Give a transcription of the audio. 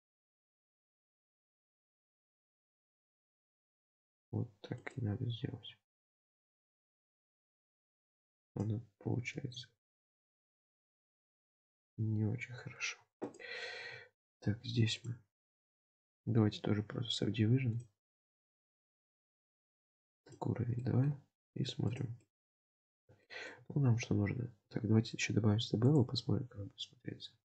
Вот так и надо сделать. Она получается не очень хорошо. Так, здесь мы давайте тоже просто Subdivision. Так, уровень 2 и смотрим. Ну, нам что нужно. Так, давайте еще добавим Stable, посмотрим, как будет смотреться.